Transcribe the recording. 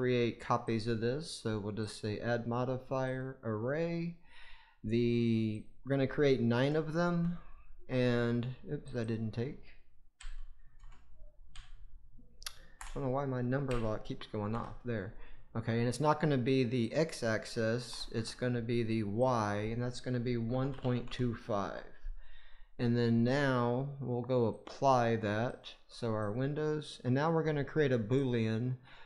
create copies of this. So we'll just say add modifier array. We're going to create 9 of them, and oops, that didn't take. I don't know why my number lock keeps going off there. Okay, and it's not going to be the x-axis, it's going to be the y, and that's going to be 1.25. And then now we'll go apply that. So our windows, and now we're going to create a Boolean